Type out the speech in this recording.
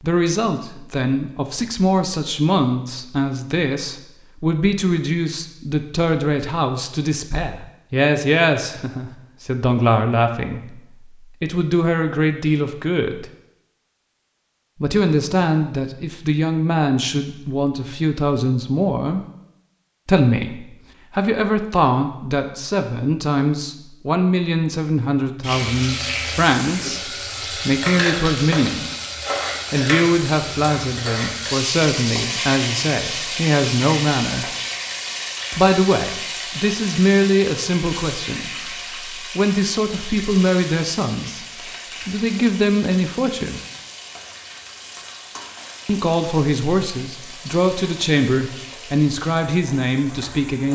The result, then, of 6 more such months as this would be to reduce the third-rate house to despair. Yes, yes, said Danglars, laughing. It would do her a great deal of good. But you understand that if the young man should want a few thousands more... Tell me, have you ever thought that 7 times 1,700,000 francs make nearly 12 millions? And you would have flattered him, for certainly, as you say, he has no manner. By the way, this is merely a simple question. When these sort of people marry their sons, do they give them any fortune? He called for his horses, drove to the chamber, and inscribed his name to speak against